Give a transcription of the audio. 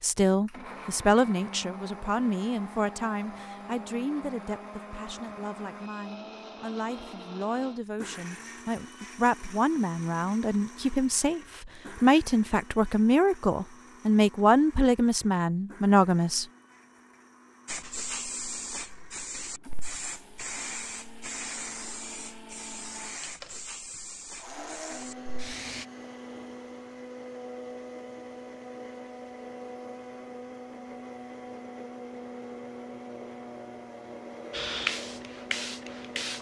Still, the spell of nature was upon me, and for a time I dreamed that a depth of passionate love like mine, a life of loyal devotion, might wrap one man round and keep him safe, might in fact work a miracle, and make one polygamous man monogamous.